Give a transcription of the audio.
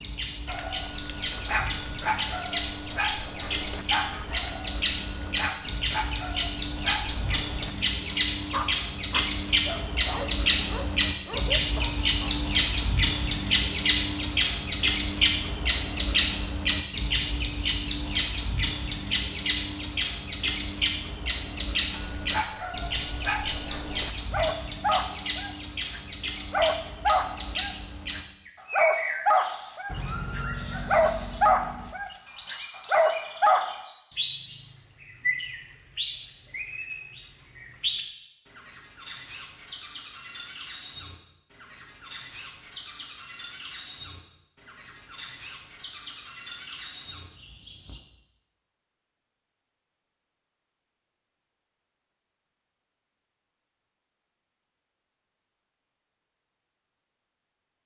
(no speech)